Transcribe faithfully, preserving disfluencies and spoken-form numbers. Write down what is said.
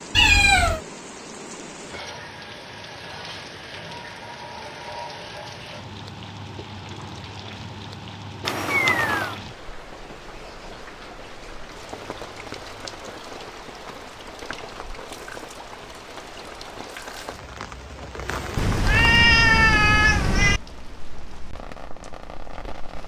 (no speech)